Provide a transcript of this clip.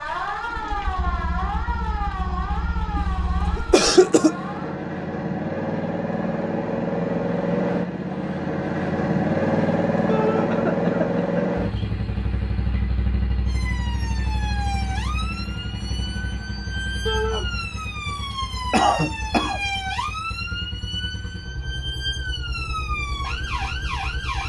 (no speech)